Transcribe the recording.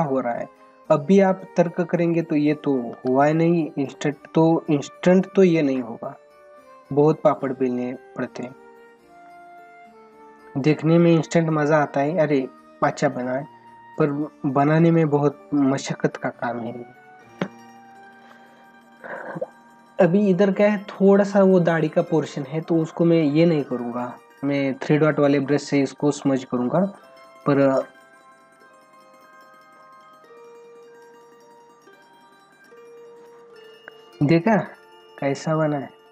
हो रहा है। अब भी आप तर्क करेंगे तो ये तो हुआ ही नहीं, इंस्टेंट तो ये नहीं होगा, बहुत पापड़ बेलने पड़ते हैं। देखने में इंस्टेंट मज़ा आता है, अरे अच्छा बना है, पर बनाने में बहुत मशक्क़त का काम है। अभी इधर क्या है, थोड़ा सा वो दाढ़ी का पोर्शन है, तो उसको मैं ये नहीं करूँगा, मैं 3 डॉट वाले ब्रश से इसको स्मज करूँगा। पर देखा कैसा बना है।